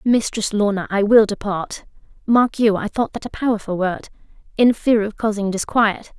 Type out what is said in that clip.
Mistress Lorna, I will depart. Mark you, I thought that a powerful word, in fear of causing disquiet.